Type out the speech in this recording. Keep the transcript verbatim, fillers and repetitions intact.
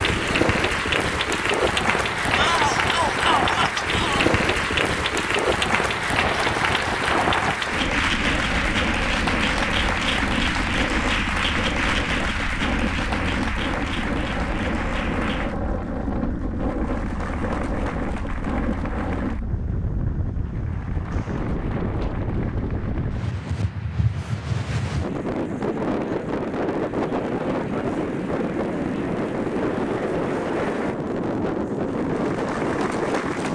(no speech)